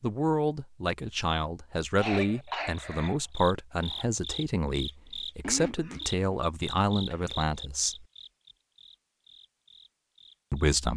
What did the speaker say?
The world, like a child, has readily, and for the most part unhesitatingly, accepted the tale of the island of Atlantis. Wisdom.